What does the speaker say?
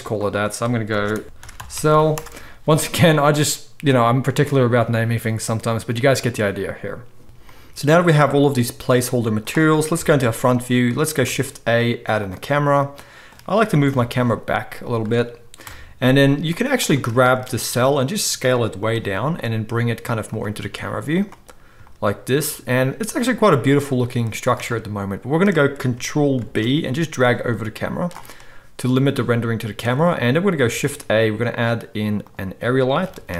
call it that. So I'm gonna go sell. Once again, I just, I'm particular about naming things sometimes, but you guys get the idea here. So now that we have all of these placeholder materials, let's go into our front view. Let's go Shift A, add in a camera. I like to move my camera back a little bit. And then you can actually grab the cell and just scale it way down and then bring it kind of more into the camera view like this. And it's actually quite a beautiful looking structure at the moment, but we're gonna go Control B and just drag over the camera to limit the rendering to the camera. And then we're gonna go Shift A, we're gonna add in an area light and